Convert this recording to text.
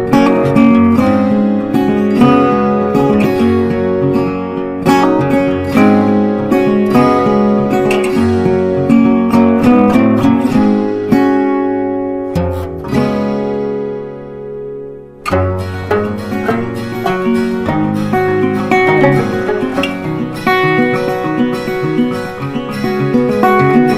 (no speech)